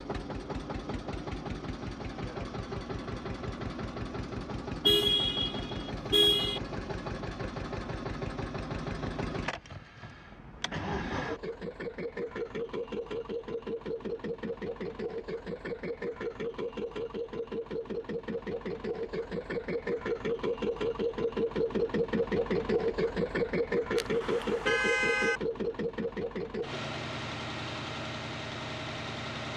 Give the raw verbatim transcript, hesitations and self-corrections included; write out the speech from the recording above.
(no speech)